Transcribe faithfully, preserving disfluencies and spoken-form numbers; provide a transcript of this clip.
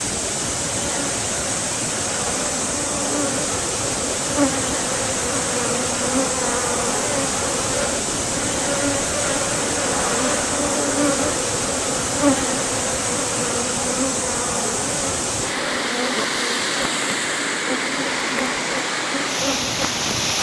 (no speech)